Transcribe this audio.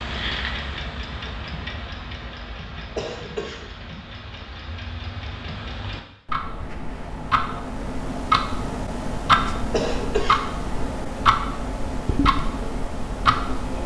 (no speech)